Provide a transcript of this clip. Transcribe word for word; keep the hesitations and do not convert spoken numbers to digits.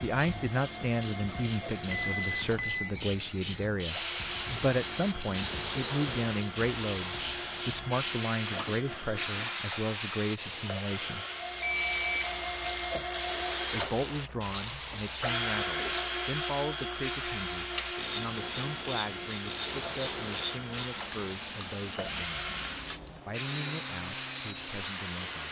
The ice did not stand with an even thickness over the surface of the glaciated area, but at some points it moved down in great lobes, which marked the lines of greatest pressure as well as the greatest accumulation. A bolt was drawn and a chain rattled, then followed the creak of hinges, and on the stone flags rang the footsteps and the stinging of spurs of those that danced, fighting it out to its present dimensions.